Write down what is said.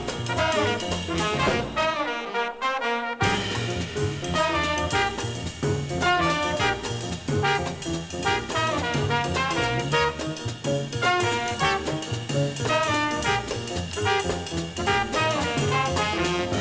(no speech)